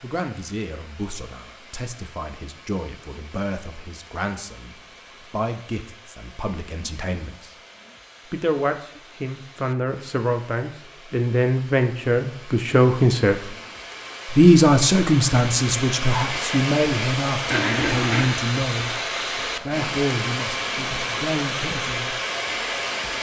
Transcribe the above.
The Grand Vizier of Bussorah testified his joy for the birth of his grandson by gifts and public entertainments. Peter watched him thunder several times, and then ventured to show himself. "These are circumstances which perhaps you may hereafter be called to know. Therefore you must be very careful."